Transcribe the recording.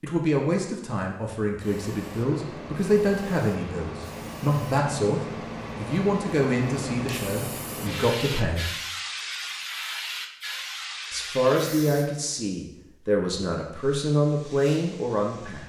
It would be a waste of time offering to exhibit bills because they don't have any bills. Not that sort. If you want to go in to see the show, you've got to pay. As far as the eye could see, there was not a person on the plane or on the path.